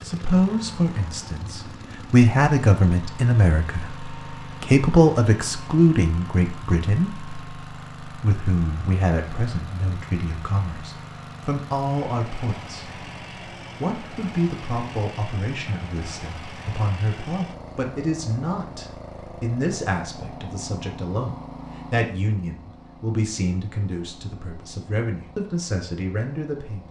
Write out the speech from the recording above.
Suppose, for instance, we had a government in America capable of excluding Great Britain, with whom we have at present no treaty of commerce, from all our ports. What would be the probable operation of this step upon her part? But it is not in this aspect of the subject alone that union will be seen to conduce to the purpose of revenue. Of necessity render the payment